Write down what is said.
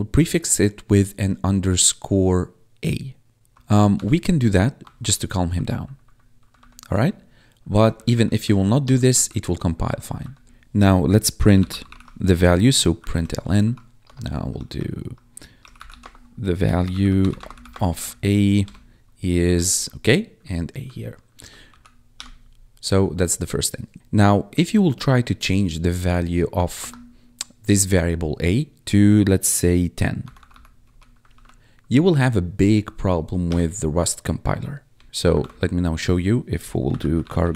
We'll prefix it with an underscore A. We can do that just to calm him down. All right. But even if you will not do this, it will compile fine. Now let's print the value. So println. Now we'll do the value of A is okay, and A here. So that's the first thing. Now, if you will try to change the value of this variable A to, let's say, 10, you will have a big problem with the Rust compiler. So let me now show you. If we'll do cargo